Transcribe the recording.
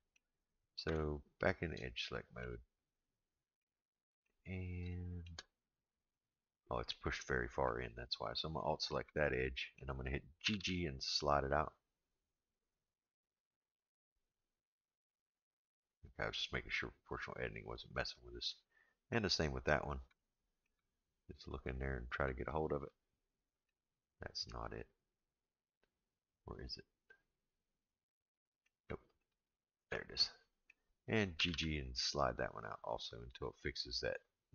So back in edge select mode, and oh, it's pushed very far in, that's why. So I'm going to alt select that edge, and I'm going to hit GG and slide it out. Okay, I was just making sure proportional editing wasn't messing with us. And the same with that one. Just look in there and try to get a hold of it. That's not it. Where is it? Nope. There it is. And GG and slide that one out also until it fixes that